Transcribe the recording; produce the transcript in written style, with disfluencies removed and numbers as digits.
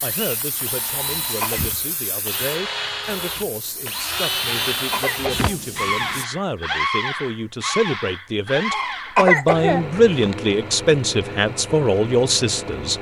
I heard that you had come into a legacy the other day, and of course it struck me that it would be a beautiful and desirable thing for you to celebrate the event by buying brilliantly expensive hats for all your sisters.